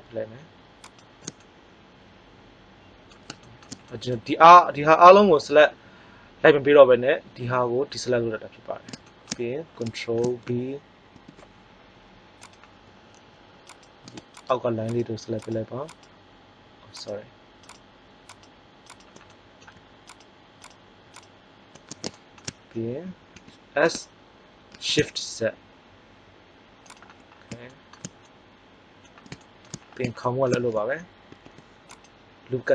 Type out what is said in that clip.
လဲမယ်ကျွန်တော်ဒီဟာအားလုံးကို select လိုက်မပေးတော့ဘဲနဲ့ဒီဟာကို deselect လုပ်ရတာဖြစ်ပါတယ်ပြီးရင် control B အောက်က line လေးတို့ select ပေးလိုက်ပါ sorryပြီးရင် S shift Z okay ပြီးရင် comma လည်းလုပ်ပါပဲ